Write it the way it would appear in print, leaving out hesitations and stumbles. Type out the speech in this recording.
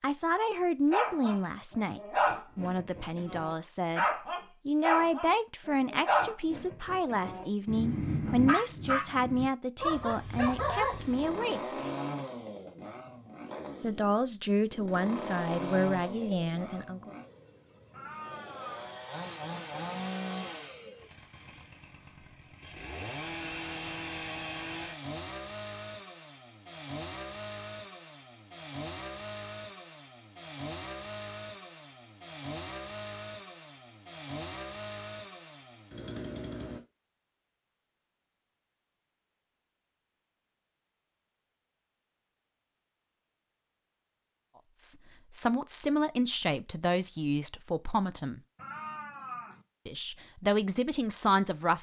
"I thought I heard nibbling last night," one of the penny dolls said. "You know I begged for an extra piece of pie last evening, when Mistress had me at the table, and it kept me awake." The dolls drew to one side where Raggedy Ann and Uncle somewhat similar in shape to those used for pomatum dish, though exhibiting signs of rough